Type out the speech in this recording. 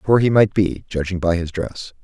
or he might be, judging by his dress.